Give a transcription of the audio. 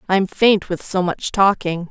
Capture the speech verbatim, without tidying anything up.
I'm faint with so much talking.